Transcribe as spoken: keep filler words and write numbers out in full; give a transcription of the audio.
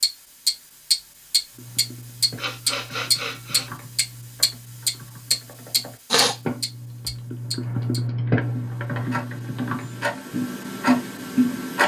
(no speech)